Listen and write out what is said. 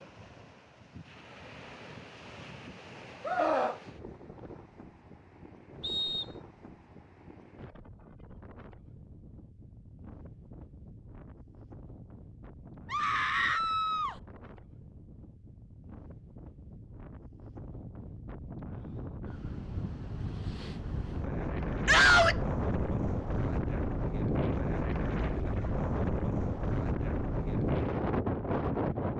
(no speech)